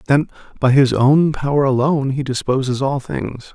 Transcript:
then by his own power alone he disposes all things.